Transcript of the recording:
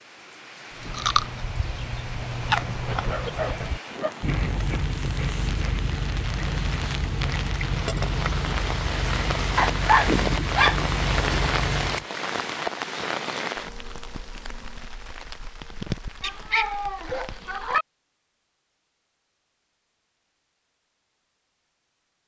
(no speech)